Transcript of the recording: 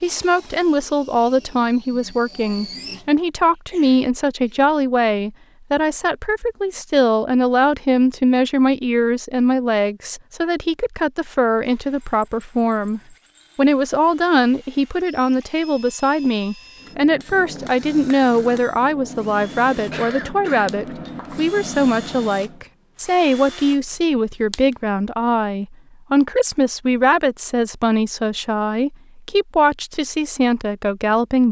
He smoked and whistled all the time he was working, and he talked to me in such a jolly way that I sat perfectly still and allowed him to measure my ears and my legs so that he could cut the fur into the proper form. When it was all done, he put it on the table beside me, and at first I didn't know whether I was the live rabbit or the toy rabbit. We were so much alike. "Say, what do you see with your big round eye?" "On Christmas we rabbits," says Bunny so shy, "keep watch to see Santa go galloping